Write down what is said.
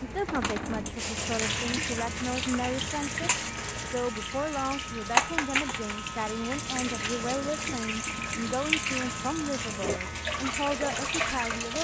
The public much of the sort of thing to let knows in Mary's friendship. So before long, Rebecca and Emma Jane sat in one end of the railway train and going to and from River Village, and Huldah occupied the other